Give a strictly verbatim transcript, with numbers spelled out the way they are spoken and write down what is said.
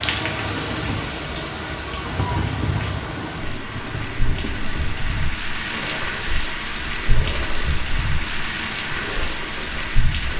(no speech)